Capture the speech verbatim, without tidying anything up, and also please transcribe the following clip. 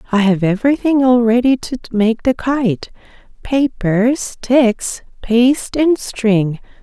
I have everything all ready to make the kite. Paper, sticks, paste, and string.